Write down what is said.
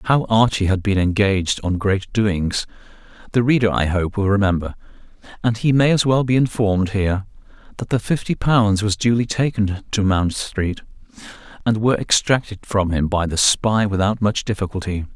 how Archie had been engaged on great doings, the reader, I hope, will remember, and he may as well be informed here that the £50 was duly taken to Mount Street, and were extracted from him by the spy without much difficulty.